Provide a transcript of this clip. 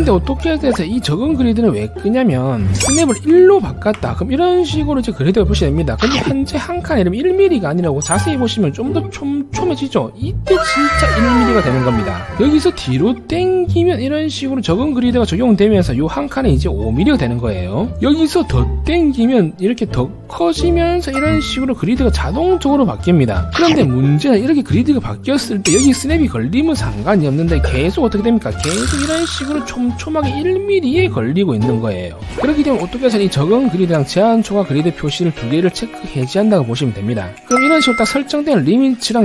근데 어떻게 해서 이 적은 그리드는 왜 끄냐면 스냅을 1로 바꿨다. 그럼 이런 식으로 이제 그리드가 표시가 됩니다. 근데 현재 한 칸 이러면 1mm가 아니라고 자세히 보시면 좀 더 촘촘해지죠. 이때 진짜 1mm가 되는 겁니다. 여기서 뒤로 당기면 이런 식으로 적은 그리드가 적용되면서 요 한 칸에 이제 5mm가 되는 거예요. 여기서 더 당기면 이렇게 더 커지면서 이런 식으로 그리드가 자동적으로 바뀝니다. 그런데 문제는 이렇게 그리드가 바뀌었을 때 여기 스냅이 걸리면 상관이 없는데 계속 어떻게 됩니까? 계속 이런 식으로 촘촘하게 1mm에 걸리고 있는 거예요. 그렇기 때문에 어떻게 해서 이 적은 그리드랑 제한 초과 그리드 표시를 두 개를 체크 해제한다고 보시면 됩니다. 그럼 이런 식으로 딱 설정된 리미츠랑